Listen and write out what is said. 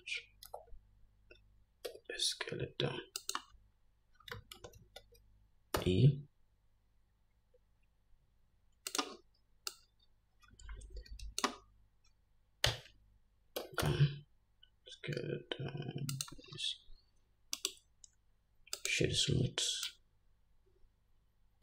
Let's scale it down. E. Scale it down. Shade smooth.